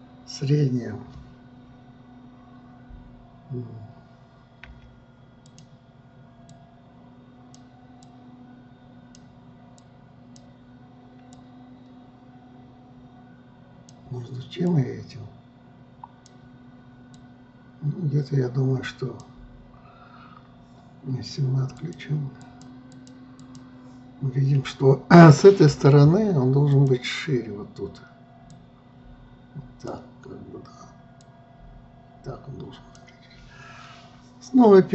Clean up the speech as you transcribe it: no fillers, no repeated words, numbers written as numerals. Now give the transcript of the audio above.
Средняя. Между чем и этим? Где-то я думаю, что если мы отключим, мы видим, что с этой стороны он должен быть шире вот тут. Вот так, как бы, да. Так он должен быть. Снова